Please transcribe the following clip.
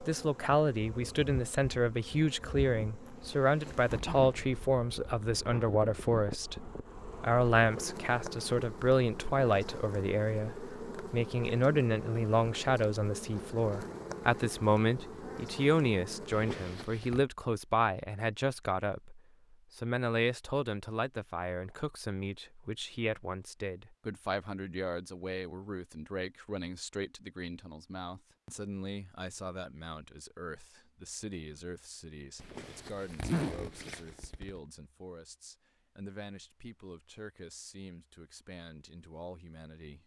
This locality, we stood in the center of a huge clearing, surrounded by the tall tree forms of this underwater forest. Our lamps cast a sort of brilliant twilight over the area, making inordinately long shadows on the sea floor. At this moment, Eteonius joined him, for he lived close by and had just got up. So Menelaus told him to light the fire and cook some meat, which he at once did. Good 500 yards away were Ruth and Drake, running straight to the green tunnel's mouth. Suddenly, I saw that mount as Earth. The city is Earth's cities, its gardens and groves as Earth's fields and forests, and the vanished people of Turkus seemed to expand into all humanity.